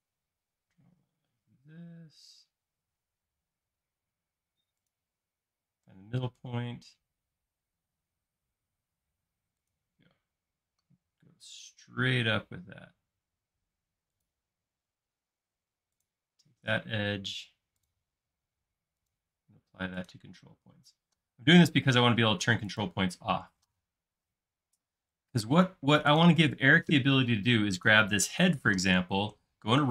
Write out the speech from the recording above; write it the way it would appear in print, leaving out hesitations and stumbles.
This. And the middle point. Go straight up with that. Take that edge and apply that to control points. I'm doing this because I want to be able to turn control points off. Because what I want to give Eric the ability to do is grab this head, for example, go into